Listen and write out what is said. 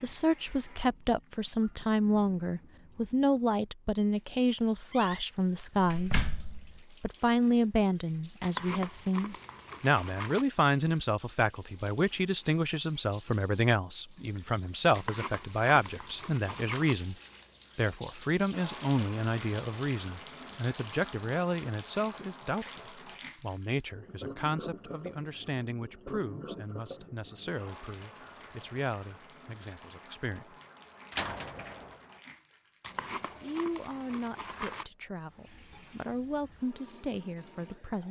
The search was kept up for some time longer, with no light but an occasional flash from the skies, but finally abandoned, as we have seen. Now man really finds in himself a faculty by which he distinguishes himself from everything else, even from himself as affected by objects, and that is reason. Therefore freedom is only an idea of reason, and its objective reality in itself is doubtful, while nature is a concept of the understanding which proves, and must necessarily prove, its reality, examples of experience. You are not fit to travel, but are welcome to stay here for the present.